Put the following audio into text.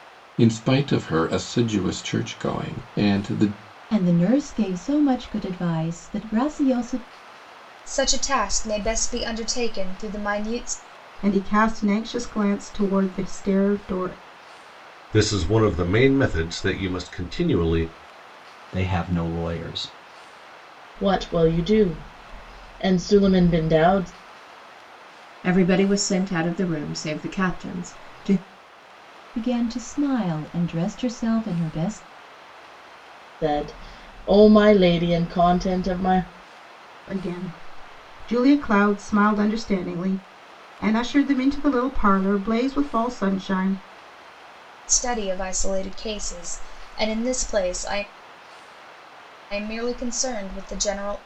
In spite of her assiduous church going, and the nurse gave so much good advice that Graciosa... Such a task may best be undertaken through the minute... And he cast an anxious glance toward the stair door. This is one of the main methods that you must continually... They have no lawyers. What will you do? And Suleiman bin Daoud... Everybody was sent out of the room save the captains, began to smile and dressed herself in her best... Said, "O my lady and content of my..." Again. Julia Cloud smiled understandingly and ushered them into the little parlor ablaze with fall sunshine. Study of isolated cases, and in this place I am merely concerned with the general...